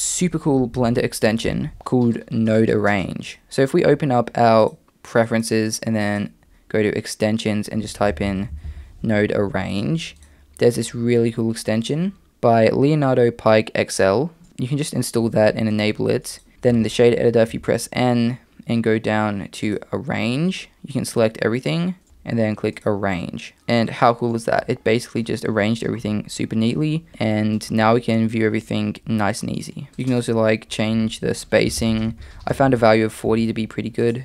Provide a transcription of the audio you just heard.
super cool Blender extension called Node Arrange. So if we open up our preferences and then go to extensions and just type in Node Arrange, there's this really cool extension by Leonardo Pike XL. You can just install that and enable it. Then in the shader editor, if you press N and go down to Arrange, you can select everything and then click Arrange. And how cool is that? It basically just arranged everything super neatly, and now we can view everything nice and easy. You can also like change the spacing. I found a value of 40 to be pretty good.